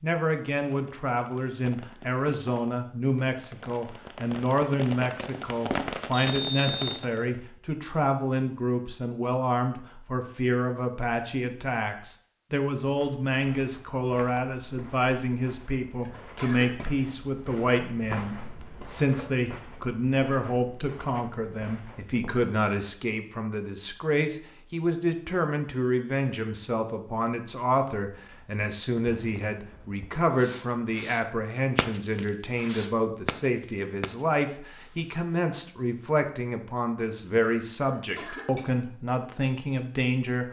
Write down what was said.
Never again would travelers in Arizona, New Mexico, and northern Mexico find it necessary to travel in groups and well armed for fear of Apache attacks. There was old Mangus Coloradus advising his people to make peace with the white men, since they could never hope to conquer them. If he could not escape from the disgrace, he was determined to revenge himself upon its author, and as soon as he had recovered from the apprehensions entertained about the safety of his life, he commenced reflecting upon this very subject. Not thinking of danger